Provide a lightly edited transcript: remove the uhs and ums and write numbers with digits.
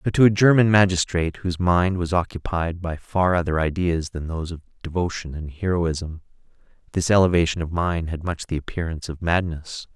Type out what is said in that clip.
but to a German magistrate whose mind was occupied by far other ideas than those of devotion and heroism, this elevation of mind had much the appearance of madness.